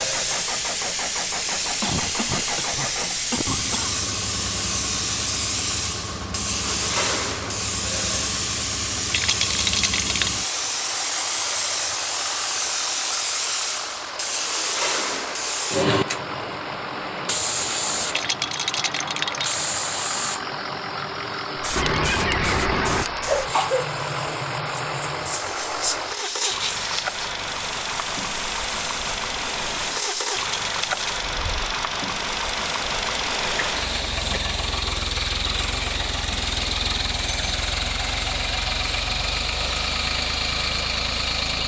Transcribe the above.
(no speech)